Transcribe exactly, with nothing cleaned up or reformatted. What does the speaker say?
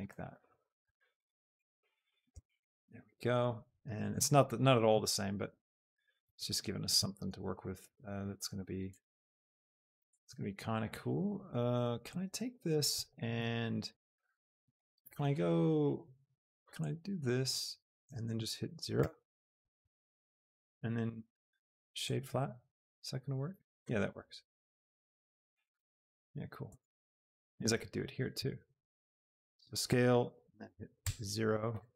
Like that. There we go. And it's not, the, not at all the same, but it's just giving us something to work with. Uh, that's going to be, it's going to be kind of cool. Uh, can I take this and can I go, can I do this and then just hit zero? And then shape flat? Is that going to work? Yeah, that works. Yeah, cool. Because I could do it here too. So scale, and then hit zero.